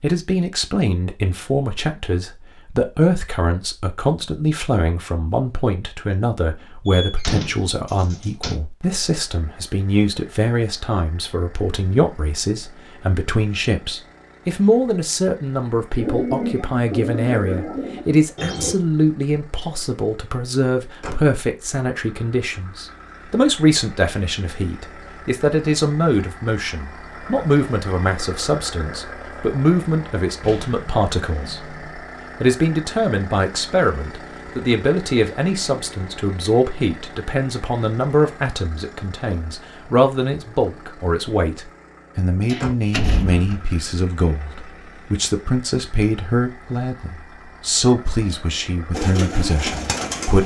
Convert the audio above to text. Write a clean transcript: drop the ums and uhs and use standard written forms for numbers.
It has been explained in former chapters that earth currents are constantly flowing from one point to another where the potentials are unequal. This system has been used at various times for reporting yacht races and between ships. If more than a certain number of people occupy a given area, it is absolutely impossible to preserve perfect sanitary conditions. The most recent definition of heat is that it is a mode of motion, not movement of a mass of substance, but movement of its ultimate particles. It has been determined by experiment that the ability of any substance to absorb heat depends upon the number of atoms it contains, rather than its bulk or its weight. And the maiden named many pieces of gold, which the princess paid her gladly. So pleased was she with her possession, put